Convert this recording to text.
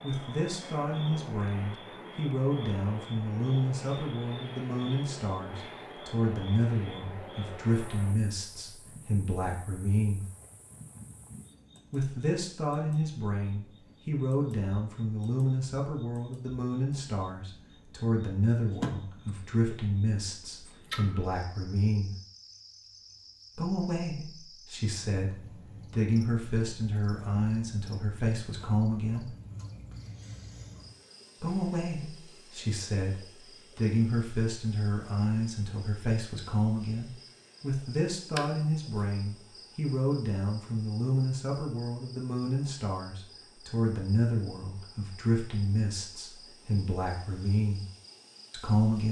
With this thought in his brain, he rode down from the luminous upper world of the moon and stars toward the netherworld of drifting mists and black ravine. With this thought in his brain, he rode down from the luminous upper world of the moon and stars toward the netherworld of drifting mists and black ravine. "Go away," she said, digging her fist into her eyes until her face was calm again. "Go away," she said, digging her fist into her eyes until her face was calm again. With this thought in his brain, he rode down from the luminous upper world of the moon and stars toward the netherworld of drifting mists and black ravine. Calm again.